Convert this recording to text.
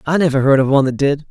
I never heard of one that did.